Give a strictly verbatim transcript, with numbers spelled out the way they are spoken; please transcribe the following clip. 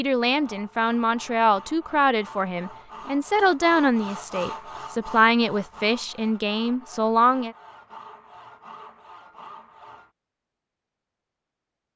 Peter Lambton found Montreal too crowded for him and settled down on the estate, supplying it with fish and game so long as